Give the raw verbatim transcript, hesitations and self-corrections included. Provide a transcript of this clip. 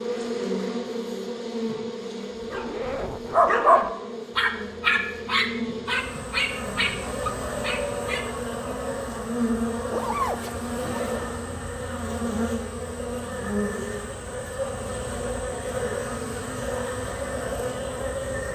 (no speech)